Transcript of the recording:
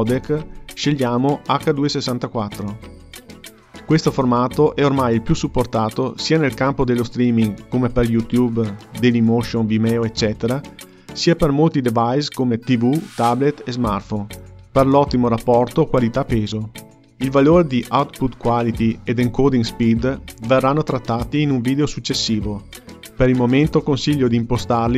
codec scegliamo H264. Questo formato è ormai il più supportato sia nel campo dello streaming come per YouTube, Dailymotion, Vimeo eccetera, sia per molti device come TV, tablet e smartphone, per l'ottimo rapporto qualità-peso. Il valore di output quality ed encoding speed verranno trattati in un video successivo. Per il momento consiglio di impostarli